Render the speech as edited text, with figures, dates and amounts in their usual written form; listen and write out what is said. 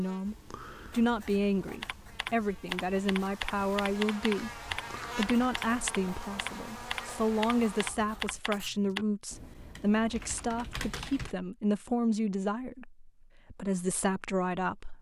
Gnome. Do not be angry. Everything that is in my power I will do. But do not ask the impossible. So long as the sap was fresh in the roots, the magic stuff could keep them in the forms you desired. But as the sap dried up,